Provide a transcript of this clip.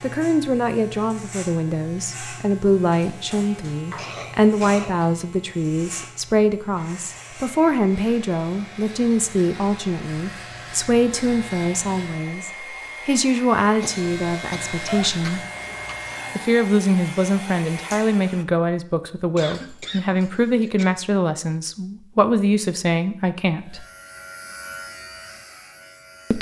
The curtains were not yet drawn before the windows, and the blue light shone through, and the white boughs of the trees sprayed across. Before him, Pedro, lifting his feet alternately, swayed to and fro sideways, his usual attitude of expectation. The fear of losing his bosom friend entirely made him go at his books with a will, and having proved that he could master the lessons, what was the use of saying, "I can't"?